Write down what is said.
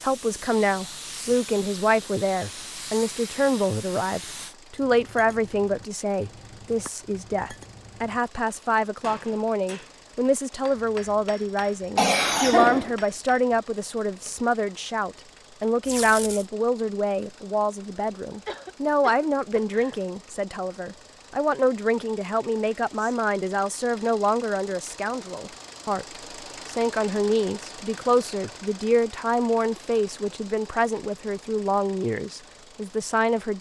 Help was come now. Luke and his wife were there, and Mr. Turnbull had arrived. Too late for everything but to say, "This is death." At 5:30 in the morning, when Mrs. Tulliver was already rising, he alarmed her by starting up with a sort of smothered shout, and looking round in a bewildered way at the walls of the bedroom. "No, I've not been drinking," said Tulliver. "I want no drinking to help me make up my mind as I'll serve no longer under a scoundrel." Hart sank on her knees to be closer to the dear, time-worn face which had been present with her through long years, as the sign of her